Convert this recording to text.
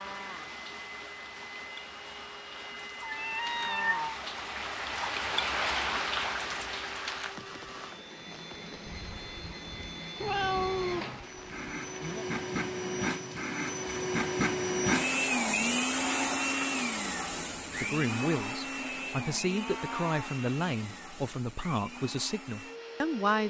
Well, the groom wheels. I perceived that the cry from the lane or from the park was a signal. And why